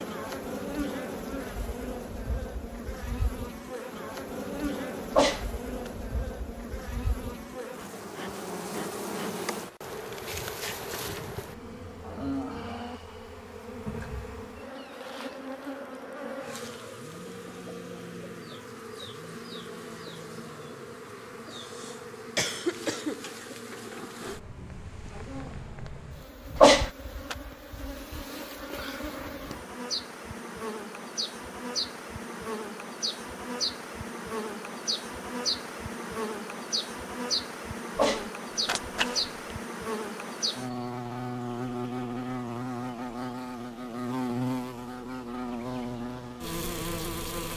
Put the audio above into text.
(no speech)